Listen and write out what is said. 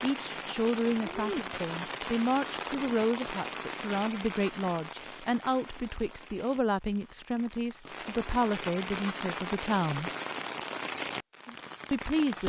Each shouldering a sack of corn, they marched to the rows of huts that surrounded the great lodge, and out betwixt the overlapping extremities of the palisade that encircled the town. To be pleased with